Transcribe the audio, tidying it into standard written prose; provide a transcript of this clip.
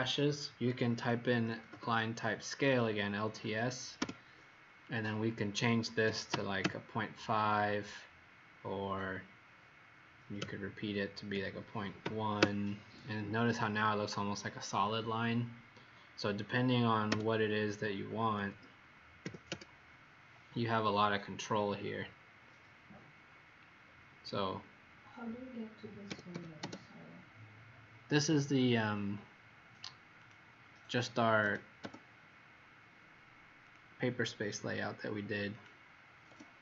hashes, you can type in line type scale again, LTS, and then we can change this to like a 0.5, or you could repeat it to be like a 0.1, and notice how now it looks almost like a solid line. So depending on what it is that you want, you have a lot of control here. So how do we get to this one? This is the just our paper space layout that we did.